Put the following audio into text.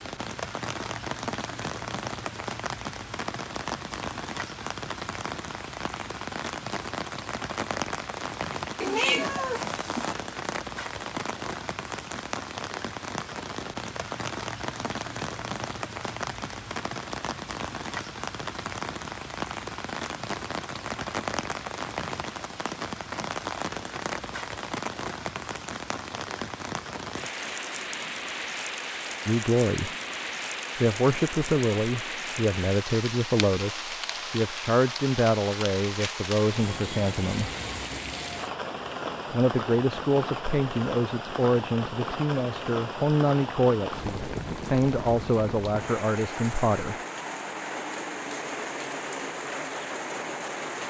New glory. We have worshipped with the lily, we have meditated with the lotus, we have charged in battle array with the rose and the chrysanthemum. One of the greatest schools of painting owes its origin to the tea master Honnani Koyatsu, famed also as a lacquer artist and potter.